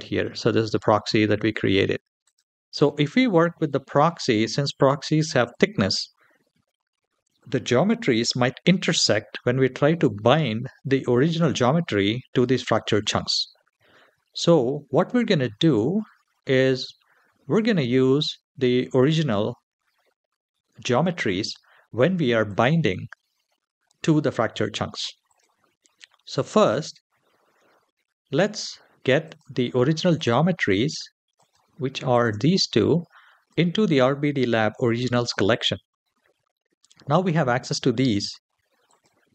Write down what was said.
here. So this is the proxy that we created. So if we work with the proxy, since proxies have thickness, the geometries might intersect when we try to bind the original geometry to these fractured chunks. So what we're going to do is we're going to use the original geometries when we are binding to the fractured chunks. So first, let's get the original geometries, which are these two, into the RBD Lab Originals collection. Now we have access to these.